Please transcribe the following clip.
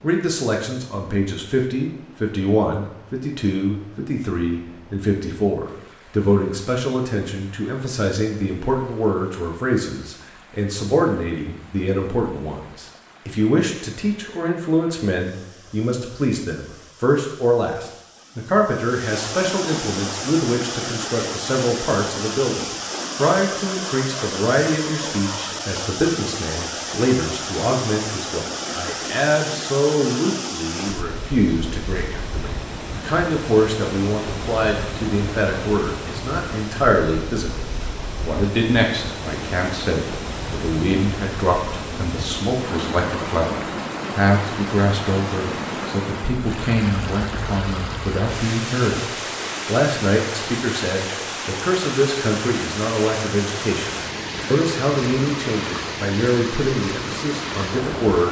Read the selections on pages 50, 51, 52, 53, and 54, devoting special attention to emphasizing the important words or phrases and subordinating the unimportant ones. If you wish to teach or influence men, you must please them, first or last. The carpenter has special implements with which to construct the several parts of a building. Strive to increase the variety of your speech, as the businessman labors to augment his wealth. I absolutely refuse to grant your point. The kind of force that we want applied to the emphatic word is not entirely physical. What it did next, I can't say, for the wind had dropped and the smoke was like a cloud. Paths were grassed over, so that people came and went upon them without being heard. Last night, the speaker said, "The curse of this country is not a lack of education." Notice how the meaning changes by merely putting the emphasis on different words